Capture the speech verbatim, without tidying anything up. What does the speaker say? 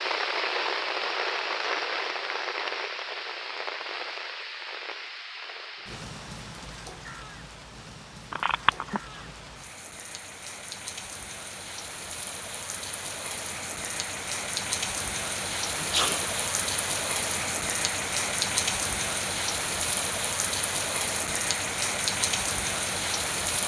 (no speech)